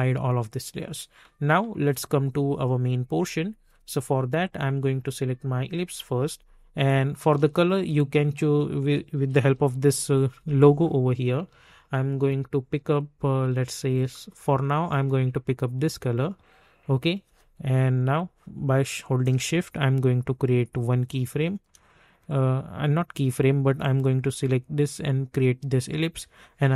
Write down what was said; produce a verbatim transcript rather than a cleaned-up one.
hide all of these layers. Now let's come to our main portion. So for that, I'm going to select my ellipse first. And for the color, you can choose with, with the help of this uh, logo over here. I'm going to pick up, uh, let's say for now, I'm going to pick up this color. Okay. And now by holding shift, I'm going to create one keyframe. Uh, and not keyframe, but I'm going to select this and create this ellipse. And